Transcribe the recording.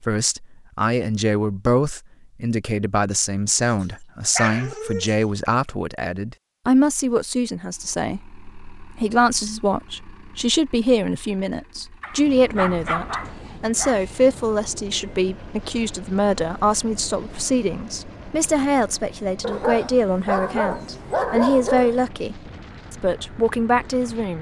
First, I and J were both indicated by the same sound. A sign for J was afterward added. I must see what Susan has to say. He glanced at his watch. She should be here in a few minutes. Juliet may know that, and so, fearful lest he should be accused of the murder, asked me to stop the proceedings. Mr. Hale speculated a great deal on her account, and he is very lucky. But, walking back to his room,